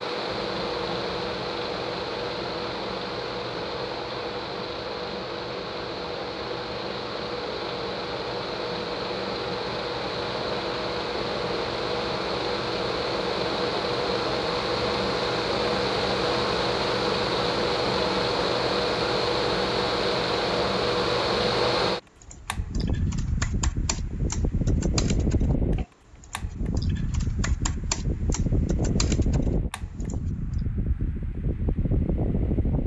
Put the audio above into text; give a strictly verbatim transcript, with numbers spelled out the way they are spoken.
(no speech)